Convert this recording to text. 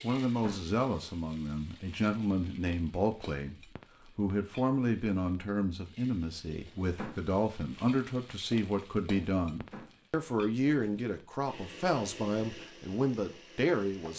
One of the most zealous among them, a gentleman named Bulkeley, who had formerly been on terms of intimacy with Godolphin, undertook to see what could be done. For a year and get a crop of fowls by him, and when the dairy was